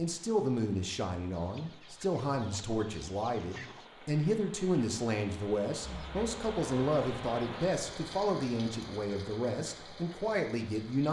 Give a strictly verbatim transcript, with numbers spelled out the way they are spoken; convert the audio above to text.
And still the moon is shining on, still Hymen's torch is lighted, and hitherto in this land of the West, most couples in love have thought it best to follow the ancient way of the rest and quietly get united.